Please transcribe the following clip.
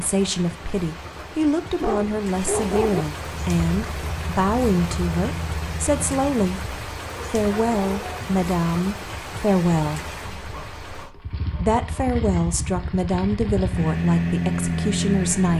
sensation of pity, he looked upon her less severely, and, bowing to her, said slowly, "Farewell, Madame, farewell." That farewell struck Madame de Villefort like the executioner's knife.